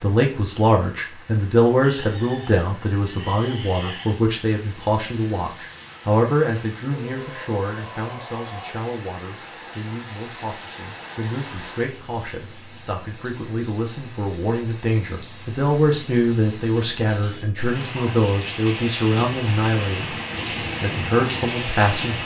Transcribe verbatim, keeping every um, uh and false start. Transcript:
The lake was large, and the Delawares had little doubt that it was the body of water for which they had been cautioned to watch. However, as they drew near the shore and found themselves in shallow water, they moved more cautiously. They moved with great caution, stopping frequently to listen for a warning of danger. The Delawares knew that if they were scattered and driven from a village, they would be surrounded and annihilated, as they heard someone passing